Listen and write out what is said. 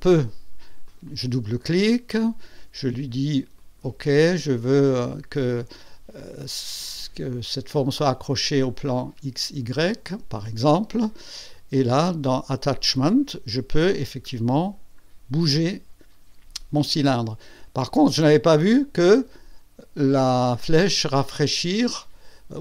peut. Je double-clique, je lui dis OK, je veux que cette forme soit accrochée au plan XY, par exemple. Et là, dans Attachment, je peux effectivement bouger mon cylindre. Par contre, je n'avais pas vu que la flèche rafraîchir